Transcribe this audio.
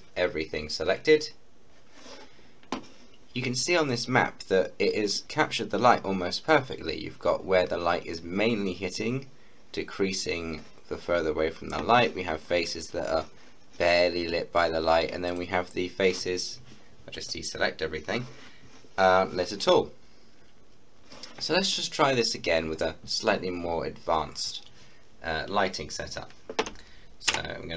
everything selected, you can see on this map that it has captured the light almost perfectly. You've got where the light is mainly hitting, decreasing the further away from the light. We have faces that are barely lit by the light, and then we have the faces, I'll just deselect everything, lit at all. So let's just try this again with a slightly more advanced lighting setup. So I'm going